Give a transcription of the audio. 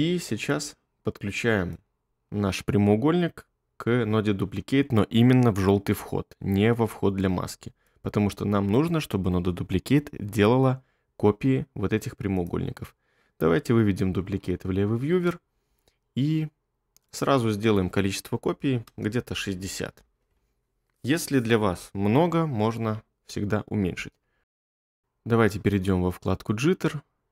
И сейчас подключаем наш прямоугольник к ноде Duplicate, но именно в желтый вход, не во вход для маски. Потому что нам нужно, чтобы нода Duplicate делала копии вот этих прямоугольников. Давайте выведем Duplicate в левый вьювер и сразу сделаем количество копий где-то 60. Если для вас много, можно всегда уменьшить. Давайте перейдем во вкладку Jitter